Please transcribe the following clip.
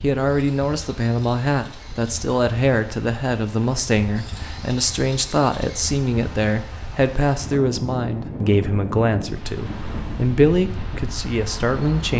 He had already noticed the Panama hat that still adhered to the head of the mustanger, and a strange thought at seeing it there had passed through his mind. He gave him a glance or two, and Billy could see a startling change